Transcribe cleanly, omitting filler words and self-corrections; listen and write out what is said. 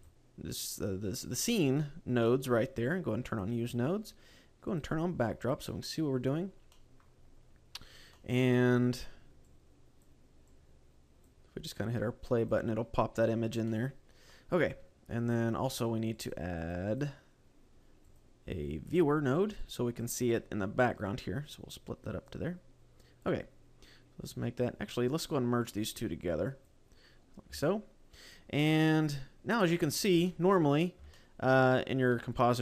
the scene nodes right there. Go ahead and turn on use nodes. Go ahead and turn on backdrop so we can see what we're doing. And if we just kind of hit our play button, it'll pop that image in there. Okay, and then also we need to add a viewer node so we can see it in the background here. So we'll split that up to there. Okay, let's make that. Actually, let's go ahead and merge these two together, like so. And now, as you can see, normally in your compositor,